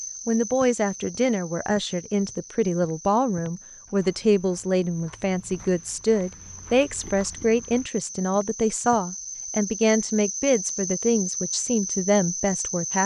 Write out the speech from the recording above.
When the boys after dinner were ushered into the pretty little ballroom, where the tables laden with fancy goods stood, they expressed great interest in all that they saw, and began to make bids for the things which seemed to them best worth having.